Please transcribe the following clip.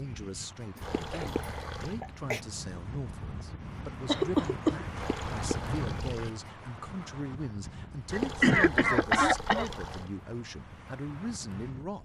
dangerous strait. Then, Drake tried to sail northwards, but was driven back by severe gales and contrary winds until it seemed as though the scope of the new ocean had arisen in rock.